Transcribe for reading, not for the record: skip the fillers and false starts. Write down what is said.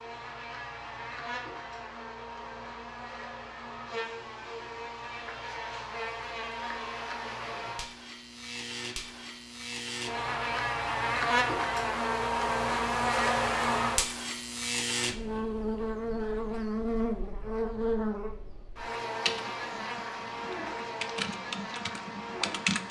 (no speech)